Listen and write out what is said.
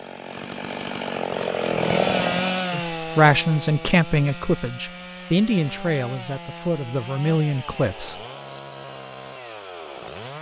Rations and camping equipage. The Indian Trail is at the foot of the Vermilion Cliffs.